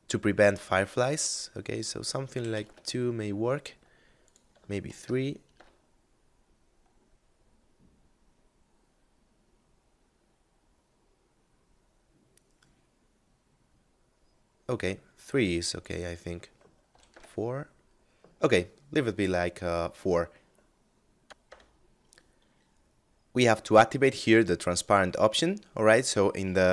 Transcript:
to prevent fireflies. Okay, so something like 2 may work, maybe 3. Okay, 3 is okay, I think. 4. Okay, leave it be like 4. We have to activate here the transparent option. Alright, so in the